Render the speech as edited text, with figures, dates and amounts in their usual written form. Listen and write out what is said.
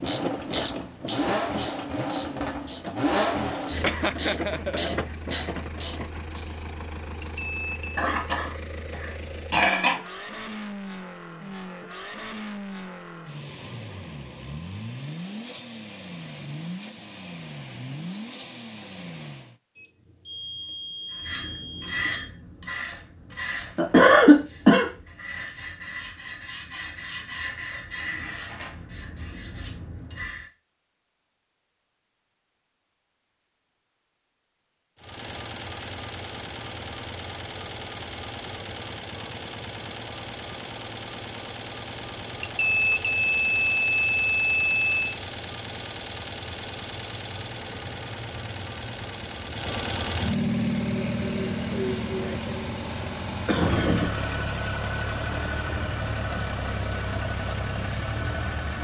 (no speech)